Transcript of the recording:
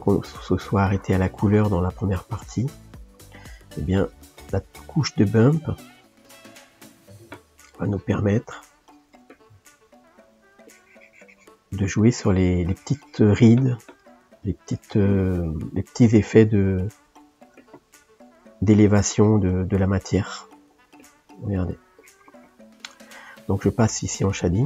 qu'on se soit arrêté à la couleur dans la première partie, eh bien la couche de bump va nous permettre de jouer sur les petites rides, les petits effets d'élévation de la matière. Regardez. Donc je passe ici en shading.